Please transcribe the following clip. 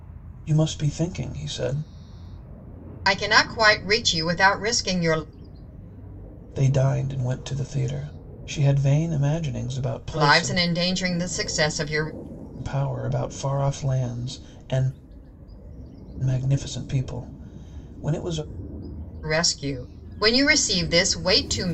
"You must be thinking," he said. "I cannot quite reach you without risking your..." They dined and went to the theater. She had vain imaginings about lives and endangering the success of your power, about far-off lands and magnificent people. When it was rescue. When you receive this, wait 2